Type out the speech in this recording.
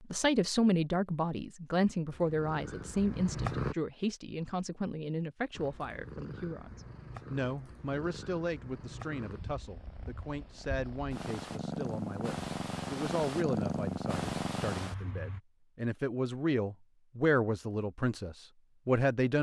The sight of so many dark bodies glancing before their eyes at the same instant drew a hasty and consequently an ineffectual fire from the Hurons. No, my wrist still ached with the strain of the tussle. The quaint, sad wine taste was still on my lips. It was all real enough, I decided, starting up in bed. And if it was real, where was the little princess? What had they done